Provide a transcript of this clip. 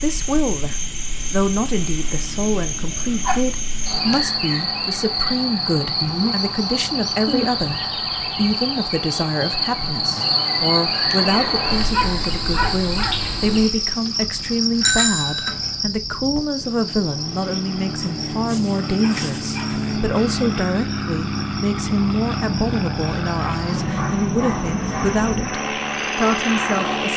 This will, though not indeed the sole and complete good, must be the supreme good and the condition of every other, even of the desire of happiness, or without the principles of a good will, they may become extremely bad, and the coolness of a villain not only makes him far more dangerous, but also directly makes him more abominable in our eyes than he would have been without it. Felt himself a